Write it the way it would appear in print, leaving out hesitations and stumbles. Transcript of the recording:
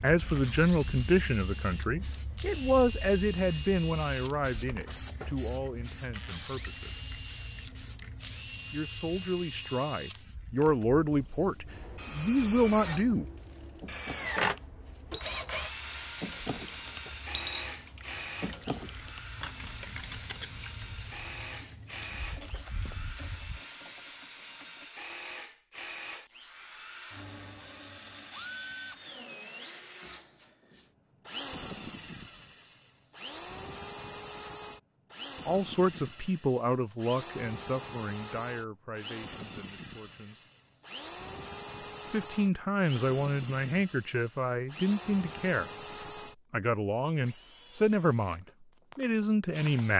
As for the general condition of the country, it was as it had been when I arrived in it, to all intents and purposes. Your soldierly stride, your lordly port, these will not do. All sorts of people out of luck and suffering dire privations and misfortunes. 15 times I wanted my handkerchief, I didn't seem to care. I got along and said never mind, it isn't any matter.